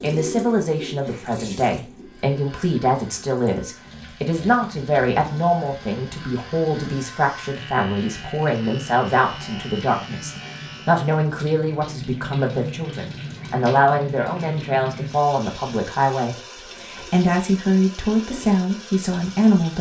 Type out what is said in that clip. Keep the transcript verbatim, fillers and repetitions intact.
In the civilization of the present day, incomplete as it still is, it is not a very abnormal thing to behold these fractured families pouring themselves out into the darkness, not knowing clearly what has become of their children, and allowing their own entrails to fall on the public highway. And as he hurried toward the sound, he saw an animal